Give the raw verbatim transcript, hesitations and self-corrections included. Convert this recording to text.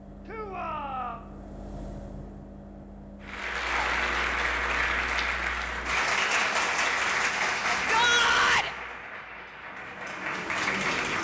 God!